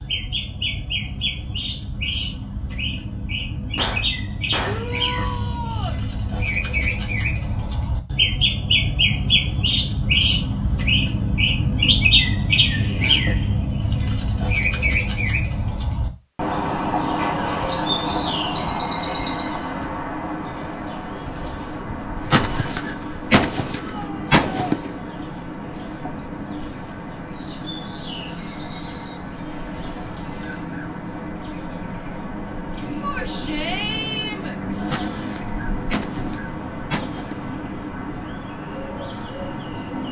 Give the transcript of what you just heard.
(no speech)